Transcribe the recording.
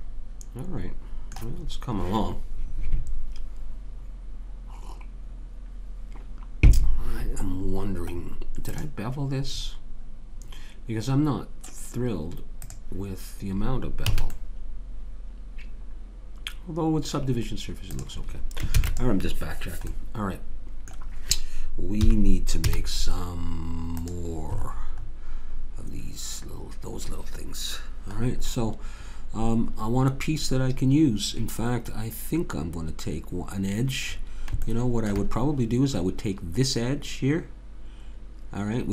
All right, well, it's coming along. I'm wondering, did I bevel this? Because I'm not thrilled with the amount of bevel. Although with subdivision surface it looks okay. All right, I'm just backtracking. All right, we need to make some more of those little things. All right, so I want a piece that I can use. In fact, I think I'm going to take an edge. You know what I would probably do is I would take this edge here. All right.